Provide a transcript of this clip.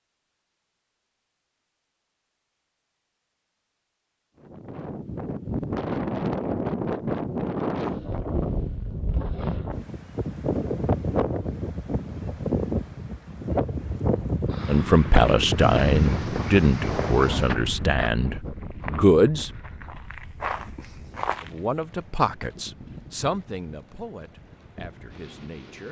And from Palestine didn't, of course, understand goods. One of the pockets, something the poet, after his nature,